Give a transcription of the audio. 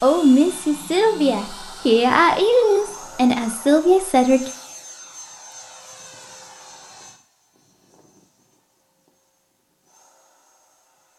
Oh, Mrs. Sylvia, here are earrings. And as Sylvia said her